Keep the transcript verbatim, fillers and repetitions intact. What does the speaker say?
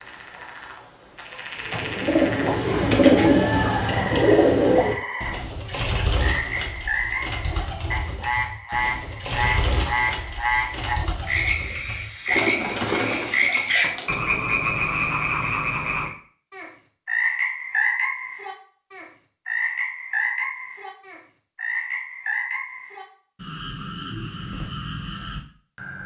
(no speech)